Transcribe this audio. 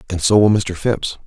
And so will Mr. Phipps.